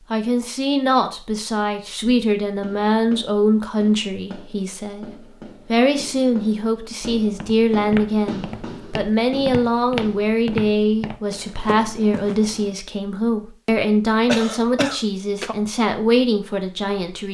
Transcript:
I can see naught beside sweeter than a man's own country, he said. Very soon he hoped to see his dear land again, but many a long and weary day was to pass ere Odysseus came home, and dined on some of the cheeses and sat waiting for the giant to